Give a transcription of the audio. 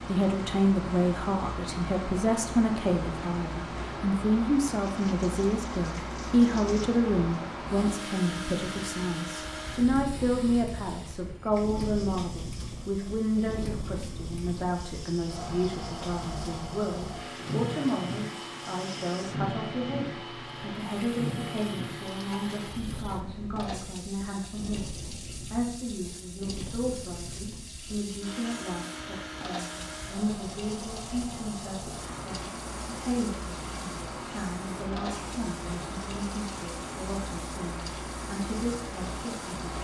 He had retained the brave heart that he had possessed when a caliph, however, and freeing himself from the vizier's grip, he hurried to the room whence came the pitiful sounds. To now filled me a palace of gold and marble, with windows of crystal, and about it the most beautiful gardens in the world. Or tomorrow I shall cut off your head, and the head of it became for a long distance flowers and gold clad in a handsome head. As for you, you will be told brightly, from the beauty of life that one of the dear walking to himself the caliph shine as the last point of his history, forgotten soon, and to this